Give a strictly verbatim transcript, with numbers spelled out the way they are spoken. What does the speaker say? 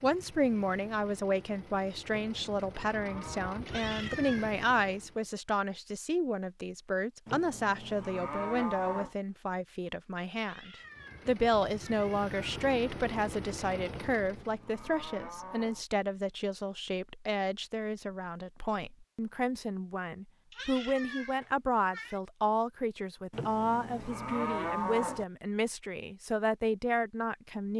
One spring morning I was awakened by a strange little pattering sound, and opening my eyes, was astonished to see one of these birds on the sash of the open window within five feet of my hand. The bill is no longer straight, but has a decided curve like the thrush's, and instead of the chisel-shaped edge there is a rounded point. And crimson one, who when he went abroad filled all creatures with awe of his beauty and wisdom and mystery, so that they dared not come near.